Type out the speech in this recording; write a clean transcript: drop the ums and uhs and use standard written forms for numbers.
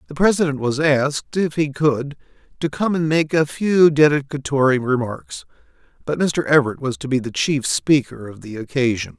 The president was asked, if he could, to come and make a few dedicatory remarks, but Mr. Everett was to be the chief speaker of the occasion.